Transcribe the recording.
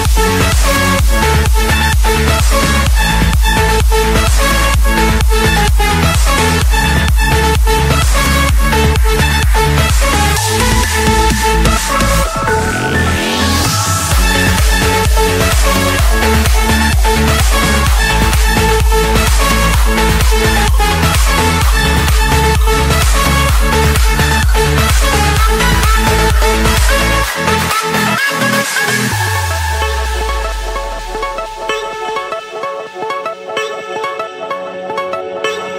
(no speech)